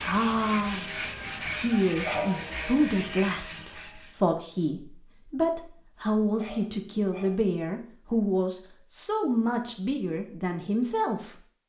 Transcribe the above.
Ah, here is food at last, thought he. But how was he to kill the bear, who was so much bigger than himself?